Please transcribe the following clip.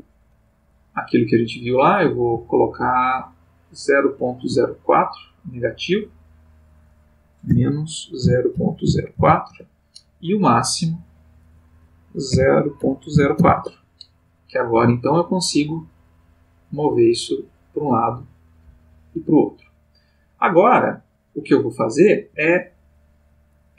aquilo que a gente viu lá. Eu vou colocar 0.04 negativo, menos 0.04 e o máximo 0.04, que agora então eu consigo mover isso para um lado e para o outro. Agora, o que eu vou fazer é